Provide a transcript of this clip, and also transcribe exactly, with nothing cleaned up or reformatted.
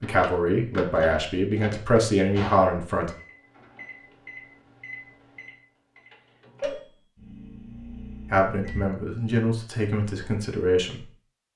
The cavalry, led by Ashby, began to press the enemy hard in front. Cabinet members and generals to take him into consideration.